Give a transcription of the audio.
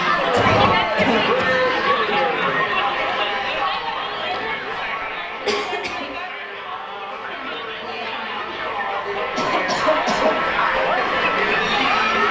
(no speech)